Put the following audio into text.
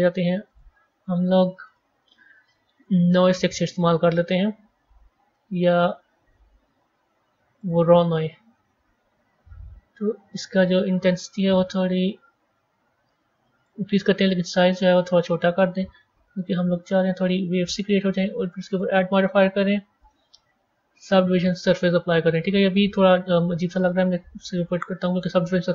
जाते हैं, हम लोग नॉइस टेक्सचर इस्तेमाल कर लेते हैं या वो रॉ नॉइस। तो इसका जो इंटेंसिटी है वो थोड़ी इंक्रीज करते हैं, लेकिन साइज जो है वो थोड़ा छोटा कर दें, क्योंकि हम लोग चाह रहे हैं थोड़ी वेव सी क्रिएट हो जाए। और फिर उसके ऊपर ऐड मॉडिफायर करें, सब डिविजन सरफेस अप्लाई करें। ठीक है, ये भी थोड़ा अजीब सा लग रहा है, मैं उससे रिपोर्ट करता हूँ कि सब डिविजन